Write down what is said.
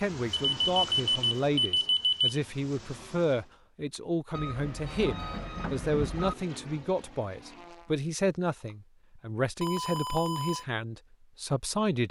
Kenwigs looked darkly upon the ladies, as if he would prefer its all coming home to him, as there was nothing to be got by it. But he said nothing, and resting his head upon his hand, subsided